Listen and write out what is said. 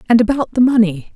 And about the money.